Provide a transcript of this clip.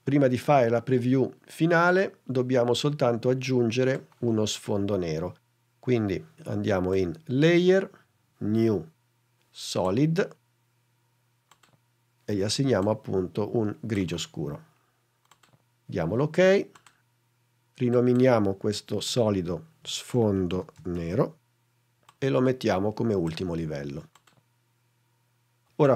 prima di fare la preview finale dobbiamo soltanto aggiungere uno sfondo nero. Quindi andiamo in Layer, New, Solid e gli assegniamo appunto un grigio scuro. Diamo l'ok, rinominiamo questo solido sfondo nero e lo mettiamo come ultimo livello.